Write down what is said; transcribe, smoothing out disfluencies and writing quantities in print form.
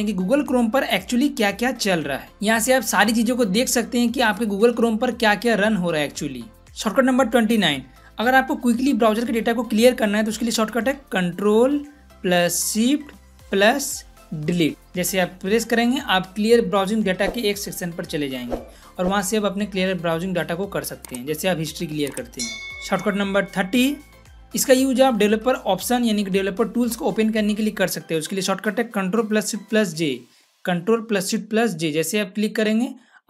कि Google Chrome पर actually क्या क्या चल रहा है। यहाँ से आप सारी चीजों को देख सकते हैं कि आपके गूगल क्रोम पर क्या क्या रन हो रहा है एक्चुअली। शॉर्टकट नंबर 29, अगर आपको क्विकली ब्राउजर के डेटा को क्लियर करना है तो उसके लिए शॉर्टकट है Ctrl+Shift+Delete। जैसे आप प्रेस करेंगे आप क्लियर ब्राउजिंग डाटा के एक सेक्शन पर चले जाएंगे और वहाँ से आप अपने क्लियर ब्राउजिंग डाटा को कर सकते हैं, जैसे आप हिस्ट्री क्लियर करते हैं। शॉर्टकट नंबर 30, इसका यूज आप डेवलपर ऑप्शन यानी कि डेवलपर टूल्स को ओपन करने के लिए कर सकते हैं। उसके लिए शॉर्टकट है Ctrl+Shift+J। जैसे आप क्लिक करेंगे